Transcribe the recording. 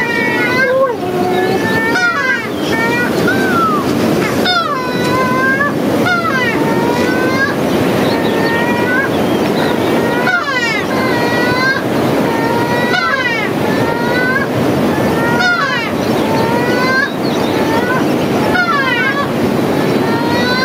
(no speech)